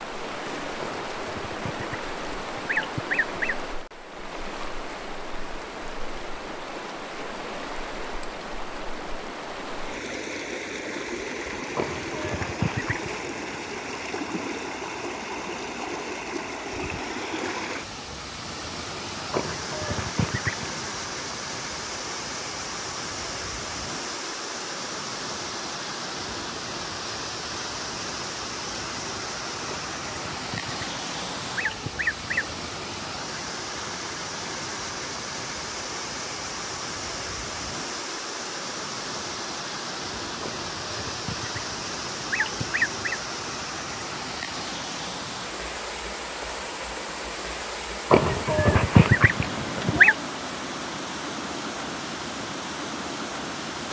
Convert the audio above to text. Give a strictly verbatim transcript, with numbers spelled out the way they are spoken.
(no speech)